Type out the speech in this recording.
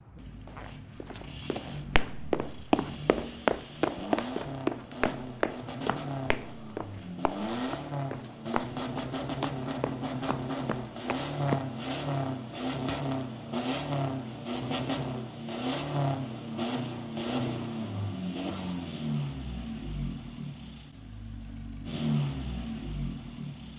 (no speech)